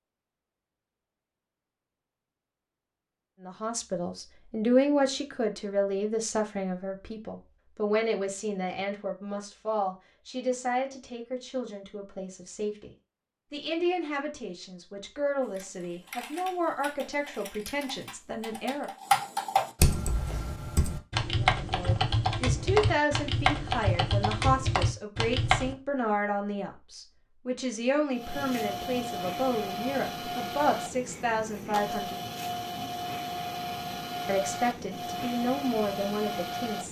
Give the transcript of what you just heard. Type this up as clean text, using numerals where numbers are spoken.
in the hospitals and doing what she could to relieve the suffering of her people. But when it was seen that Antwerp must fall, she decided to take her children to a place of safety. The Indian habitations which girdle the city have no more architectural pretensions than an Arab. Is 2,000 feet higher than the Hospice of Great St. Bernard on the Alps, which is the only permanent place of abode in Europe above 6,500 feet. Are expected to be no more than one of the king's